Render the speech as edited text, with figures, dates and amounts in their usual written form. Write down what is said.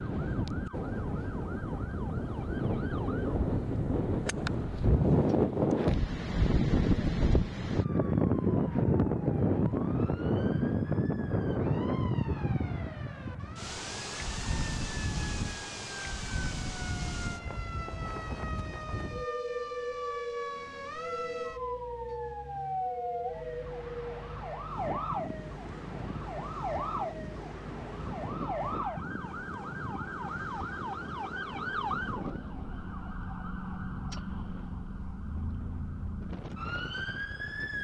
(no speech)